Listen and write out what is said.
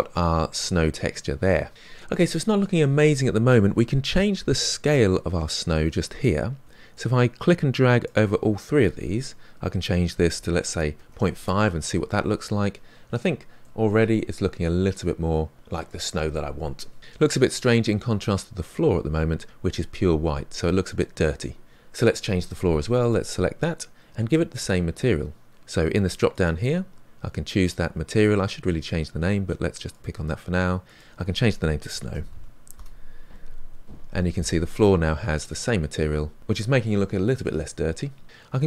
our snow texture there. Okay, so it's not looking amazing at the moment. We can change the scale of our snow just here. So if I click and drag over all three of these, I can change this to, let's say, 0.5 and see what that looks like. And I think already it's looking a little bit more like the snow that I want. Looks a bit strange in contrast to the floor at the moment, which is pure white, so it looks a bit dirty. So let's change the floor as well. Let's select that and give it the same material. So in this drop down here, I can choose that material. I should really change the name, but let's just pick on that for now. I can change the name to snow. And you can see the floor now has the same material, which is making it look a little bit less dirty. I can